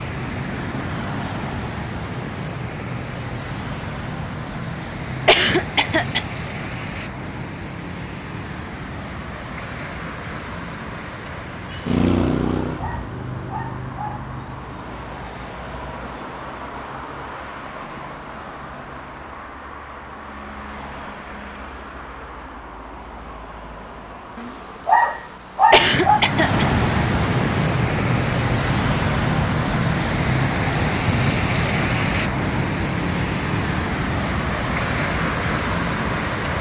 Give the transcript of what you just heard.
(no speech)